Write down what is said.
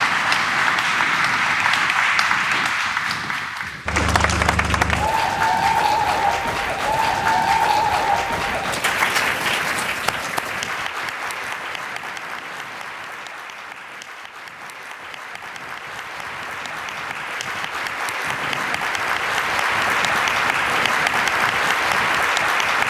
(no speech)